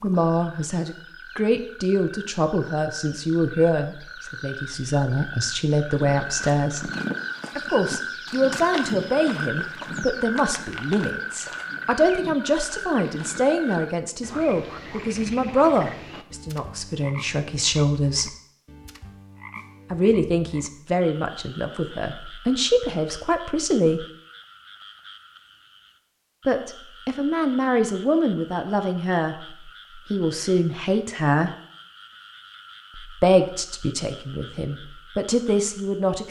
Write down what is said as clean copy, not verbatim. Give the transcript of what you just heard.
"Mamma has had a great deal to trouble her since you were here," said Lady Susanna, as she led the way upstairs. "Of course, you are bound to obey him, but there must be limits. I don't think I'm justified in staying there against his will, because he's my brother." Mr. Knox could only shrug his shoulders. "I really think he's very much in love with her, and she behaves quite prettily." "But if a man marries a woman without loving her, he will soon hate her." Begged to be taken with him, but to this he would not